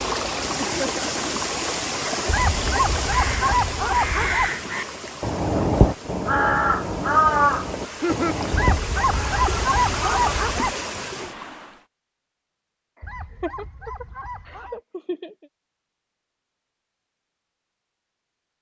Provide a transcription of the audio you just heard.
(no speech)